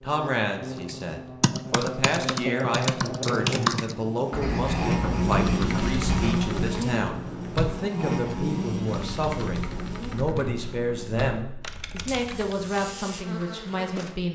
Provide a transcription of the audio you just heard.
"Comrades," he said, "for the past year I have urged that the local must make a fight for free speech in this town." "But think of the people who are suffering. Nobody spares them." His neck there was wrapped something which might have been